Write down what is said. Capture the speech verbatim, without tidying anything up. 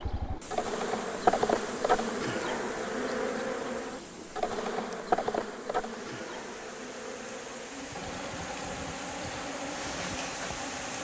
(no speech)